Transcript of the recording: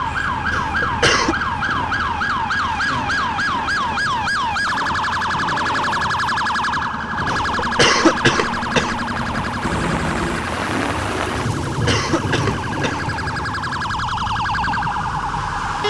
(no speech)